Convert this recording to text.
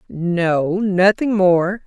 No, nothing more.